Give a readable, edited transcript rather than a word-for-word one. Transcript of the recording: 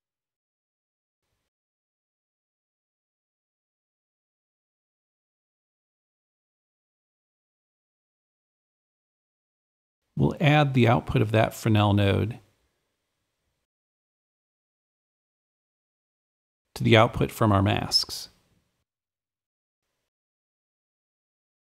We'll add the output of that Fresnel node to the output from our masks.